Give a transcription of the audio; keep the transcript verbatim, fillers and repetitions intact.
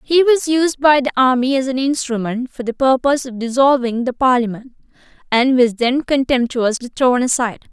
He was used by the army as an instrument for the purpose of dissolving the parliament, and was then contemptuously thrown aside.